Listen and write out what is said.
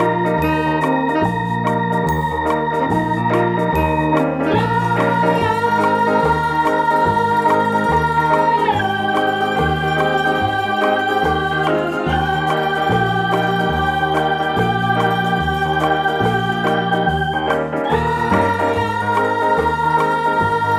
(no speech)